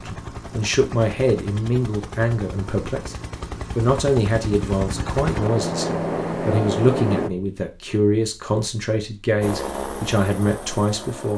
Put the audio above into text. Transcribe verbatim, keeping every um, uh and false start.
and shook my head in mingled anger and perplexity. For not only had he advanced quite noiselessly, but he was looking at me with that curious, concentrated gaze which I had met twice before.